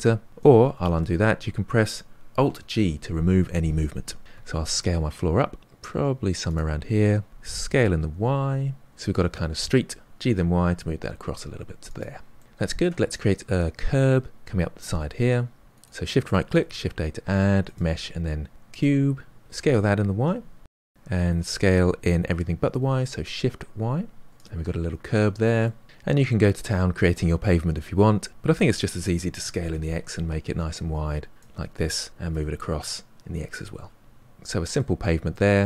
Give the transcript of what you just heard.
or I'll undo that. You can press Alt-G to remove any movement. So I'll scale my floor up, probably somewhere around here. Scale in the Y. So we've got a kind of street. G then Y to move that across a little bit to there. That's good. Let's create a curb coming up the side here. So Shift right click, Shift A to add, mesh, and then cube. Scale that in the Y. And scale in everything but the Y, so Shift Y. And we've got a little curb there. And you can go to town creating your pavement if you want, but I think it's just as easy to scale in the X and make it nice and wide like this and move it across in the X as well. So a simple pavement there.